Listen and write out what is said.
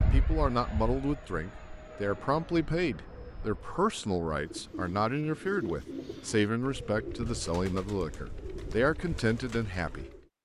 People are not muddled with drink. They are promptly paid. Their personal rights are not interfered with, save in respect to the selling of the liquor. They are contented and happy.